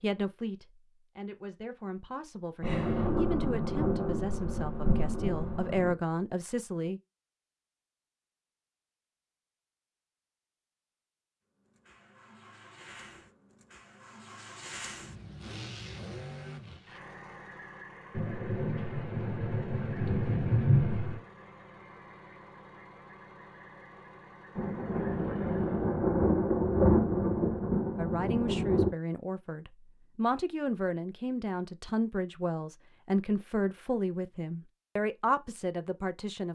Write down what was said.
He had no fleet, and it was therefore impossible for him even to attempt to possess himself of Castile, of Aragon, of Sicily. Riding with Shrewsbury and Orford, Montague and Vernon came down to Tunbridge Wells and conferred fully with him. Very opposite of the partition of